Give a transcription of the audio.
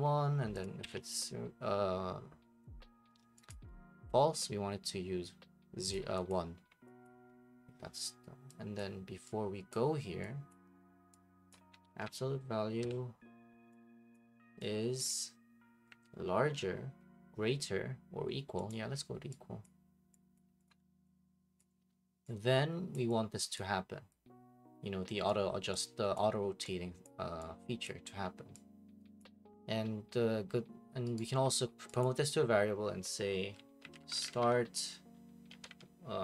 1, and then if it's false, we want it to use 1. That's done. And then before we go here, absolute value is larger, greater, or equal. Yeah, let's go to equal. Then we want this to happen. You know, the auto rotating feature to happen. And we can also promote this to a variable and say start